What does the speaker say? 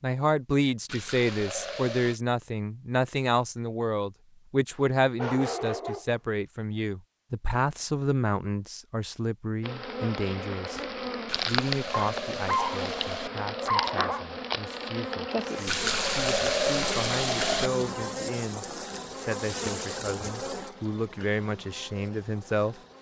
My heart bleeds to say this, for there is nothing else in the world, which would have induced us to separate from you. The paths of the mountains are slippery and dangerous. Leading across the iceberg from cracks and chasms was fearful to see. See the pursuit behind the stove is in, said thy soldier cousin, who looked very much ashamed of himself.